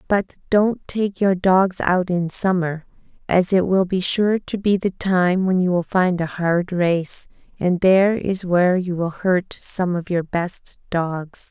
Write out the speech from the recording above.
But don't take your dogs out in summer, as it will be sure to be the time when you will find a hard race, and there is where you will hurt some of your best dogs.